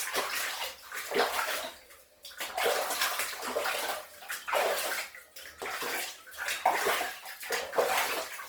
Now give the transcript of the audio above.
(no speech)